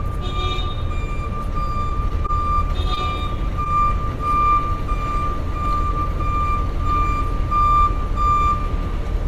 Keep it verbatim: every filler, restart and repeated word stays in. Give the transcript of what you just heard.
(no speech)